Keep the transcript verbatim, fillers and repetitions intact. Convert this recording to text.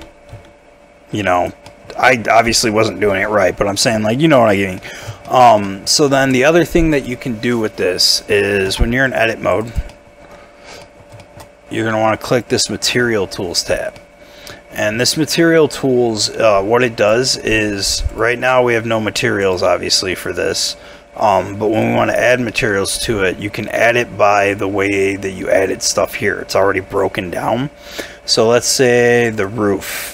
you know, I obviously wasn't doing it right, but I'm saying, like, you know what I mean. Um, so then the other thing that you can do with this is when you're in edit mode, you're going to want to click this material tools tab. And this material tools, uh, what it does is, right now we have no materials obviously for this. Um, but when we want to add materials to it, you can add it by the way that you added stuff here. It's already broken down. So let's say the roof.